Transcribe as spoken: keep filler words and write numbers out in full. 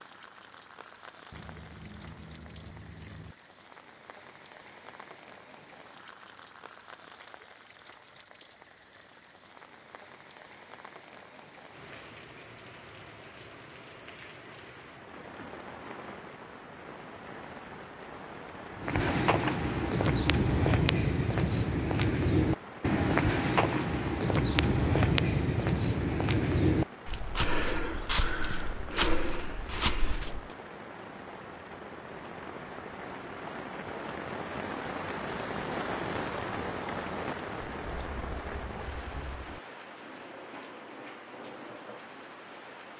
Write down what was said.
(no speech)